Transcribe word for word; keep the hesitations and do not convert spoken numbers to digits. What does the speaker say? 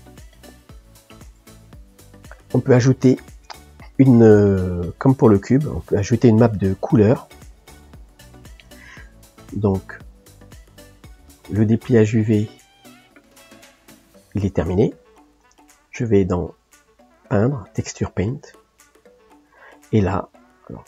On peut ajouter une, euh, comme pour le cube, on peut ajouter une map de couleurs. Donc, le dépliage U V, il est terminé. Je vais dans Peindre, Texture Paint. Et là, alors,